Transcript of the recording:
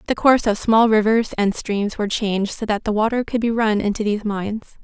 The course of small rivers and streams were changed so that the water could be run into these mines.